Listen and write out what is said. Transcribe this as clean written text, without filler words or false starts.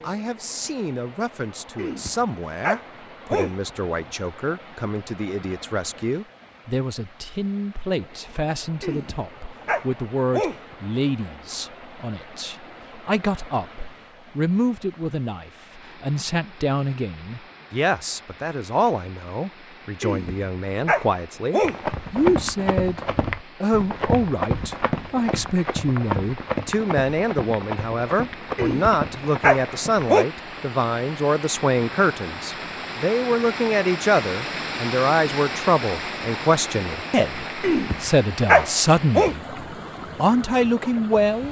"I have seen a reference to it somewhere," put in Mr. Whitechoker, coming to the Idiot's rescue. There was a tin plate fastened to the top with the word "Ladies" on it. I got up, removed it with a knife, and sat down again. "Yes, but that is all I know," rejoined the young man quietly. "You said... Oh, all right. I expect you know." The two men and the woman, however, were not looking at the sunlight, the vines, or the swaying curtains. They were looking at each other, and their eyes were troubled and questioning. "Well," said Adele suddenly, "aren't I looking well?"